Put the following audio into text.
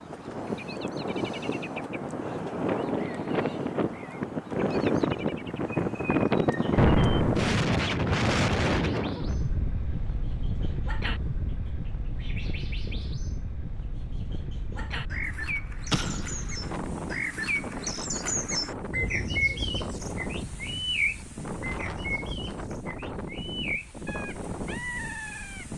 (no speech)